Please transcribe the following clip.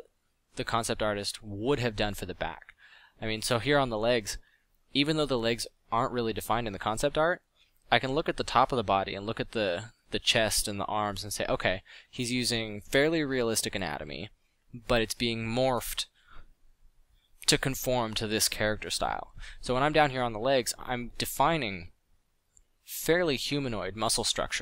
the concept artist would have done for the back. I mean, so here on the legs, even though the legs aren't really defined in the concept art, I can look at the top of the body and look at the chest and the arms and say, okay, he's using fairly realistic anatomy, but it's being morphed to conform to this character style. So when I'm down here on the legs, I'm defining fairly humanoid muscle structure.